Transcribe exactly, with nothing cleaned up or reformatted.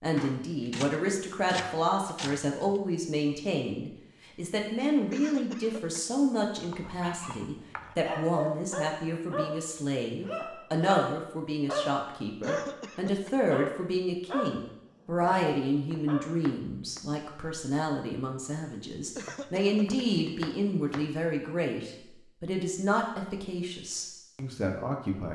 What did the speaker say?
And indeed, what aristocratic philosophers have always maintained is that men really differ so much in capacity that one is happier for being a slave, another for being a shopkeeper, and a third for being a king. Variety in human dreams, like personality among savages, may indeed be inwardly very great, but it is not efficacious. Things that occupy